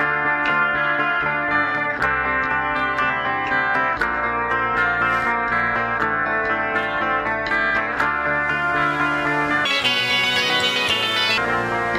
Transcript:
(no speech)